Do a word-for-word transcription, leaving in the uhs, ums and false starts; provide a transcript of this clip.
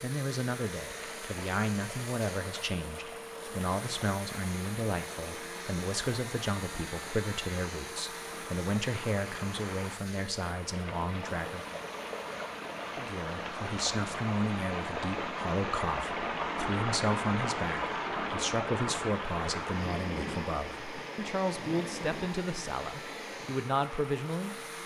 Then there is another day, for the eye nothing whatever has changed, when all the smells are new and delightful, and the whiskers of the jungle people quiver to their roots, and the winter hair comes away from their sides in long draggled hair. Bagheera, for he snuffed the morning air with a deep, hollow cough, threw himself on his back, and struck with his forepaws at the nodding leaf above. Charles Gould stepped into the sala. He would nod provisionally,